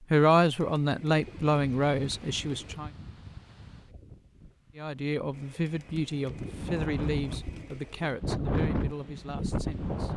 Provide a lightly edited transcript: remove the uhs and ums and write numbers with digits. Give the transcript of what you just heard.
Her eyes were on that late blowing rose as she was trying the idea of the vivid beauty of the feathery leaves of the carrots in the very middle of his last sentence.